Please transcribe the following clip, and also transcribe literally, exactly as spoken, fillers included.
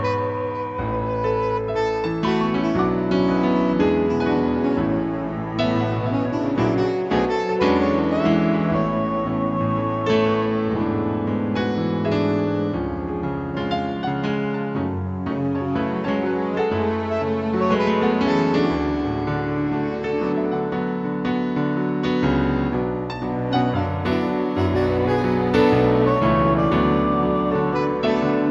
(no speech)